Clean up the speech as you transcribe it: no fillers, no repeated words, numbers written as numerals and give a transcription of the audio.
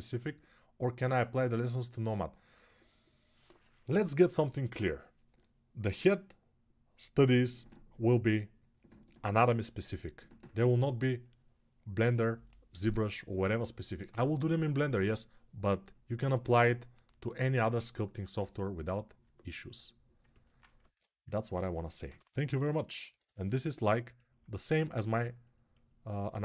specific, or can I apply the lessons to Nomad? Let's get something clear. The head studies will be anatomy specific. There will not be Blender, ZBrush, or whatever specific. I will do them in Blender, yes, but you can apply it to any other sculpting software without issues. That's what I want to say. Thank you very much. And this is like the same as my